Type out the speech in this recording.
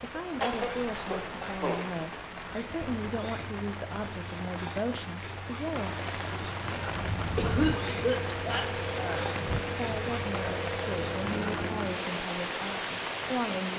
If I am ever foolish enough to fall in love, I certainly don't want to lose the object of my devotion, the yellow. But I read more of the story when we retired from public office, long in